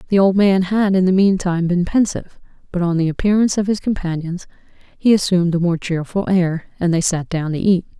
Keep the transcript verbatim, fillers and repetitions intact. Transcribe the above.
The old man had in the meantime been pensive, but on the appearance of his companions, he assumed a more cheerful air, and they sat down to eat.